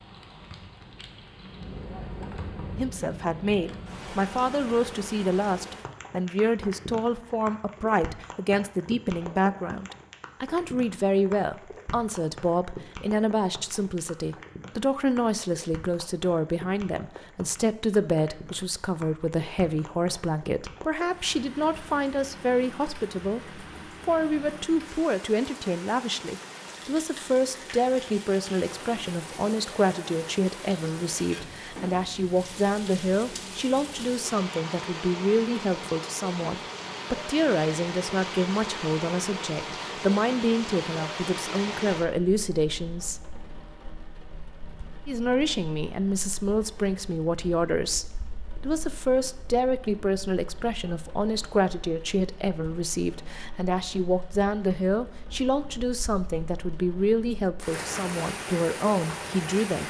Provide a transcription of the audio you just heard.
himself had made. My father rose to see the last and reared his tall form upright against the deepening background. "I can't read very well," answered Bob in unabashed simplicity. The doctor noiselessly closed the door behind them and stepped to the bed, which was covered with a heavy horse blanket. Perhaps she did not find us very hospitable, for we were too poor to entertain lavishly. It was the first directly personal expression of honest gratitude she had ever received, and as she walked down the hill, she longed to do something that would be really helpful to someone. But theorizing does not give much hold on a subject, the mind being taken up with its own clever elucidations. "He is nourishing me, and Mrs. Mills brings me what he orders." It was the first directly personal expression of honest gratitude she had ever received, and as she walked down the hill, she longed to do something that would be really helpful to someone. To her own, he drew them.